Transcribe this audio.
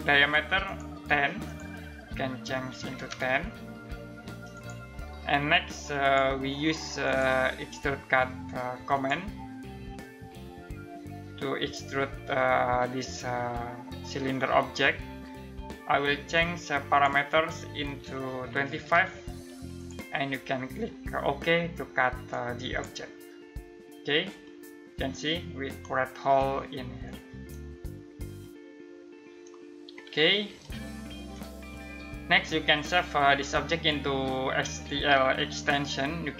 diameter 10, can change into 10. And next we use extrude cut command to extrude this cylinder object. I will change parameters into 25, and you can click OK to cut the object. Okay, you can see we put hole in here. Okay, next you can save this object into STL extension. You